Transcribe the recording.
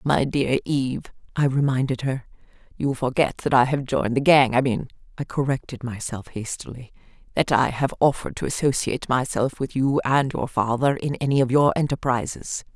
"My dear Eve," I reminded her, "you forget that I have joined the gang. I corrected myself hastily, that I have offered to associate myself with you and your father in any of your enterprises."